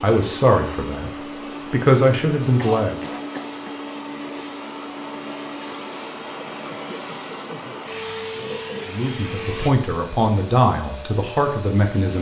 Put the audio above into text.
I was sorry for that, because I should have been glad. The movement of the pointer upon the dial to the heart of the mechanism